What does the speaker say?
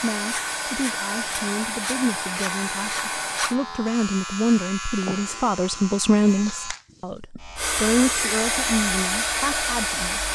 Now, with his eyes turned to the bigness of Devlin Castle, he looked around him with wonder and pity at his father's humble surroundings. During which the Earl kept moving, half absently,